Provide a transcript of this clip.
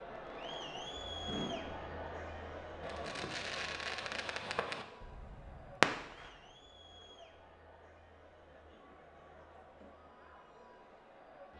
(no speech)